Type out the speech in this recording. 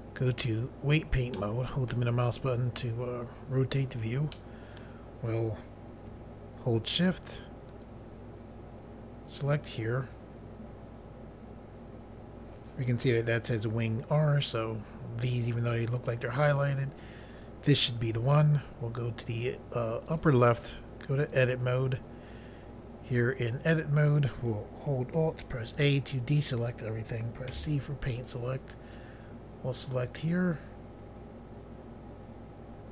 Go to weight paint mode, hold the middle mouse button to rotate the view. We'll hold shift, select here. We can see that says wing R, so these, even though they look like they're highlighted, this should be the one. We'll go to the upper left, go to edit mode. Here in edit mode, we'll hold Alt, press A to deselect everything, press C for paint select. We'll select here.